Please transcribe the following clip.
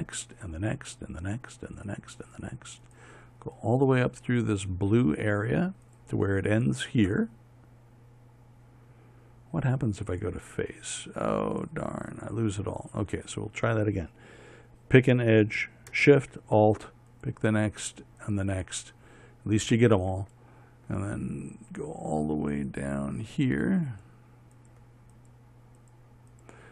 next, and the next, and the next, and the next, and the next. Go all the way up through this blue area to where it ends here. What happens if I go to face? Oh, darn, I lose it all. Okay, so we'll try that again. Pick an edge, Shift, Alt, pick the next and the next. At least you get them all. And then go all the way down here.